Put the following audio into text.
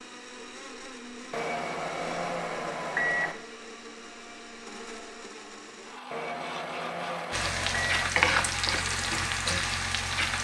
(no speech)